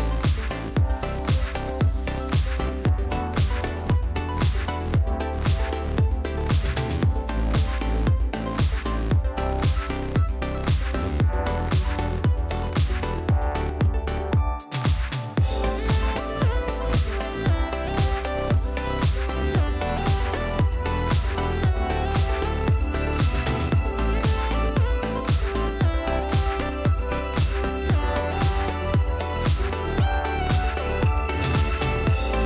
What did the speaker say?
(no speech)